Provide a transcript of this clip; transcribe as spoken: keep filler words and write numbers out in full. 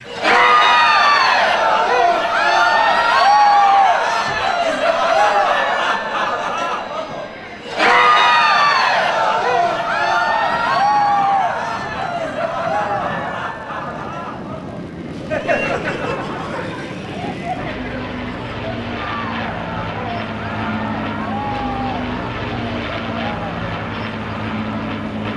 (no speech)